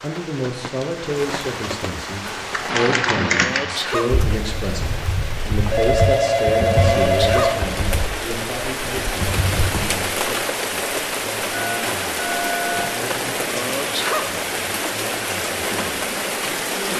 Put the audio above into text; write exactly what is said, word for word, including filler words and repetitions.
Under the most solitary circumstances, Lord Campbell, still inexpressible, and the face that stared at the ceiling of his cabin, the body